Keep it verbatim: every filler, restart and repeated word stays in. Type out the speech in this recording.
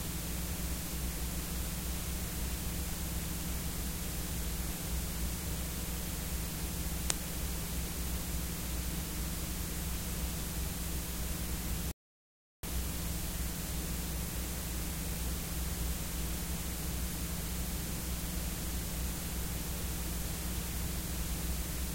(no speech)